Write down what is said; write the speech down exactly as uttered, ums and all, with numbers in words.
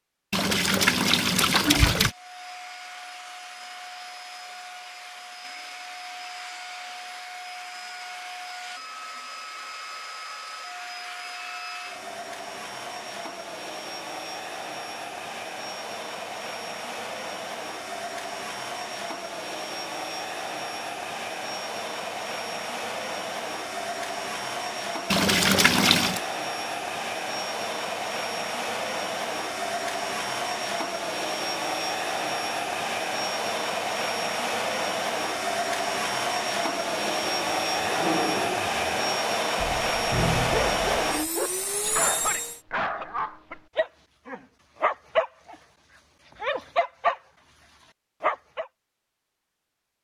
(no speech)